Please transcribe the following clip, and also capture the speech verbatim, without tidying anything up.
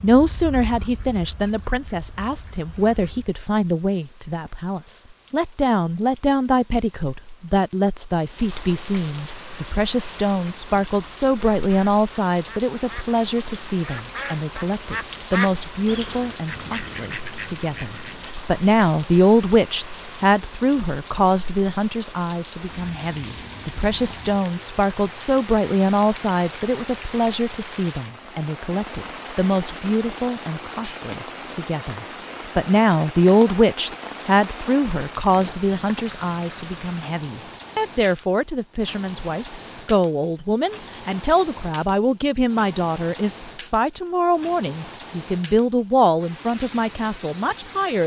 No sooner had he finished than the Princess asked him whether he could find the way to that palace. "Let down, let down thy petticoat, that lets thy feet be seen." The precious stones sparkled so brightly on all sides that it was a pleasure to see them, and they collected the most beautiful and costly together. But now the old witch had through her caused the hunter's eyes to become heavy. The precious stones sparkled so brightly on all sides that it was a pleasure to see them, and they collected the most beautiful and costly together. But now the old witch had through her caused the hunter's eyes to become heavy. Said therefore to the fisherman's wife, "Go, old woman, and tell the crab I will give him my daughter if by tomorrow morning he can build a wall in front of my castle much higher